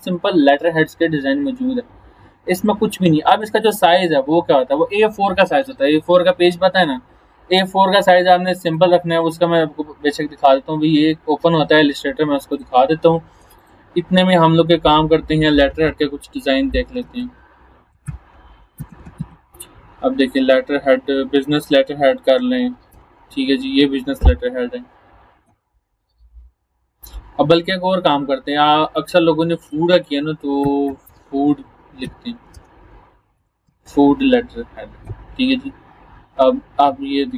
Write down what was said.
Simple letter heads के design मौजूद है, इसमें कुछ भी नहीं। अब इसका जो साइज है वो क्या होता है, वो A4 का साइज होता है। A4 का पेज पता है ना, A4 का साइज आपने सिंपल रखना है। उसका मैं आपको बेशक दिखा देता हूँ, भाई ये ओपन होता है इलस्ट्रेटर, मैं उसको दिखा देता हूँ। इतने में हम लोग के काम करते हैं, लेटर हेड के कुछ डिज़ाइन देख लेते हैं। अब देखिए letter head, business letter head कर लें, ठीक है जी, ये बिजनेस लेटर हेड है। अब बल्कि एक और काम करते हैं, अक्सर लोगों ने फूड किया ना, तो फूड लिखते हैं, फूड लेटर हेड, ठीक है जी। अब आप ये